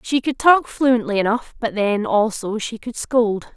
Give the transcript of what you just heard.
She could talk fluently enough, but then also she could scold.